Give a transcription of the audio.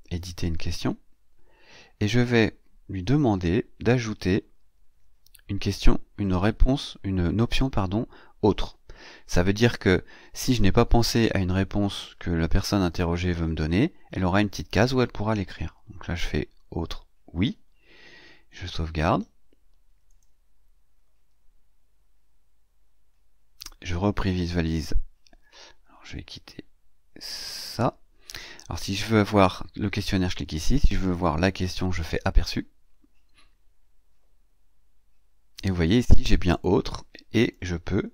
éditer une question, et je vais lui demander d'ajouter une option autre. Ça veut dire que si je n'ai pas pensé à une réponse que la personne interrogée veut me donner, elle aura une petite case où elle pourra l'écrire. Donc là je fais autre, oui, je sauvegarde, je reprévisualise. Alors je vais quitter ça. Alors si je veux voir le questionnaire, je clique ici. Si je veux voir la question, je fais aperçu. Et vous voyez ici, j'ai bien autre et je peux